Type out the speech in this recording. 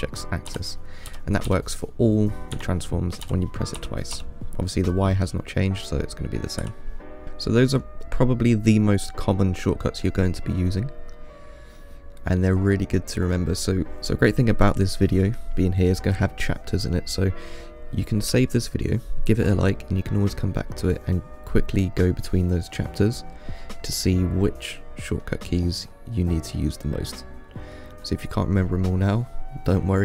axis, and that works for all the transforms when you press it twice. Obviously the Y has not changed, so it's going to be the same. So those are probably the most common shortcuts you're going to be using, and they're really good to remember. So a great thing about this video being here is going to have chapters in it, so you can save this video, give it a like, and you can always come back to it and quickly go between those chapters to see which shortcut keys you need to use the most. So if you can't remember them all now, don't worry.